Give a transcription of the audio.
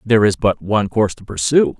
There is but one course to pursue.